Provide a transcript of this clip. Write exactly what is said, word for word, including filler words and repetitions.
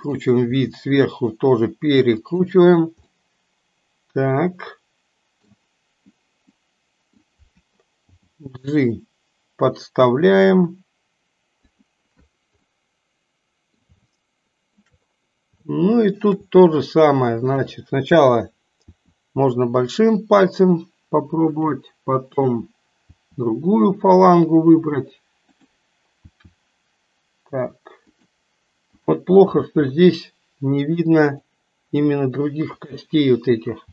Крутим вид сверху, тоже перекручиваем. Так. G подставляем. Ну и тут то же самое. Значит, сначала можно большим пальцем попробовать, потом другую фалангу выбрать. Так. Вот плохо, что здесь не видно именно других костей вот этих.